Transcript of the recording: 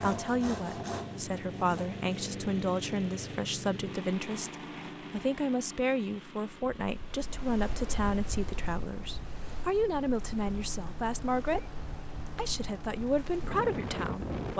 "I'll tell you what," said her father, anxious to indulge her in this fresh subject of interest, "I think I must spare you for a fortnight, just to run up to town and see the Travellers." "Are you not a Milton man yourself?" asked Margaret. "I should have thought you would have been proud of your town."